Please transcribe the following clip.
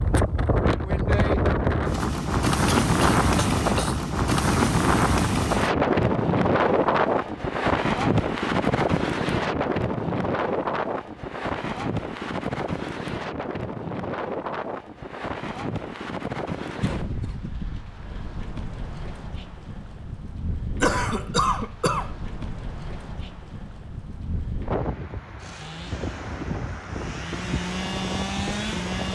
(no speech)